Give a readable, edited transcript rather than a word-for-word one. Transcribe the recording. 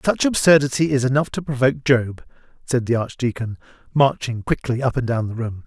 "Such absurdity is enough to provoke Job," said the Archdeacon, marching quickly up and down the room.